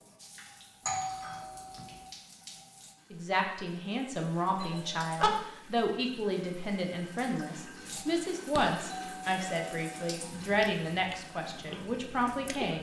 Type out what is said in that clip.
Exacting, handsome, romping child, though equally dependent and friendless. Mrs. Once, I said briefly, dreading the next question, which promptly came.